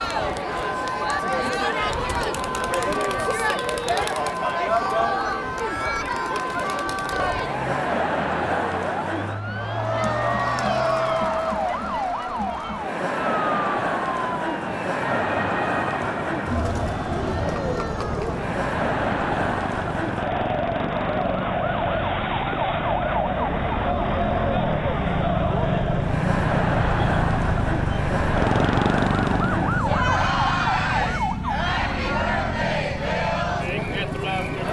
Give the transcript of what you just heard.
(no speech)